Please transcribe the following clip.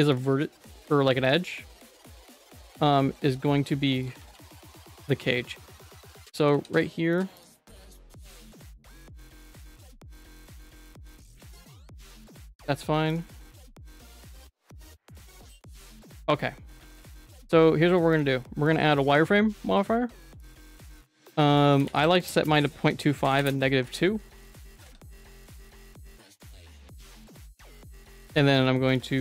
is a or like an edge, is going to be the cage. So right here, that's fine. Okay. So here's what we're going to do. We're going to add a wireframe modifier. I like to set mine to 0.25 and -2. And then I'm going to